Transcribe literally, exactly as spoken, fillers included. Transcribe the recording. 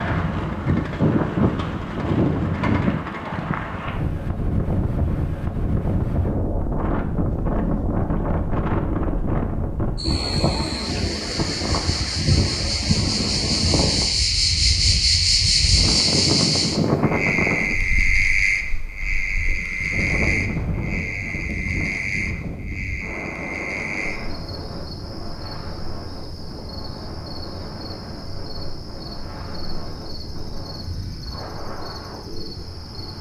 (no speech)